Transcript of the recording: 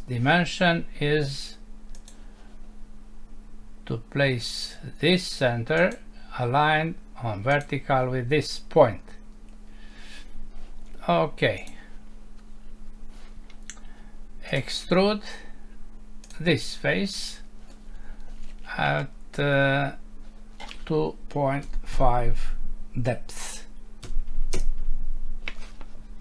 dimension is to place this center aligned on vertical with this point. Okay, extrude this face at 2.5 depth.